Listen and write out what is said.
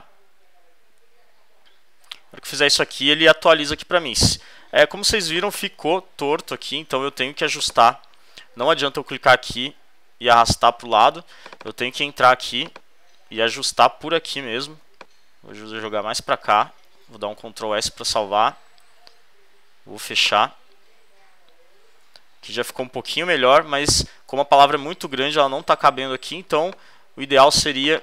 Na hora que eu fizer isso aqui, ele atualiza aqui pra mim. Como vocês viram, ficou torto aqui, então eu tenho que ajustar. Não adianta eu clicar aqui e arrastar pro lado. Eu tenho que entrar aqui e ajustar por aqui mesmo. Vou jogar mais pra cá. Vou dar um Ctrl S pra salvar. Vou fechar. Aqui já ficou um pouquinho melhor, mas como a palavra é muito grande, ela não tá cabendo aqui, então o ideal seria